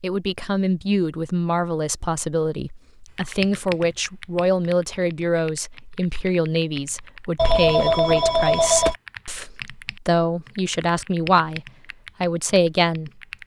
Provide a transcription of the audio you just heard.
it would become imbued with marvelous possibility, a thing for which royal military bureaus, imperial navies, would pay a great price. Though you should ask me why, I would say again,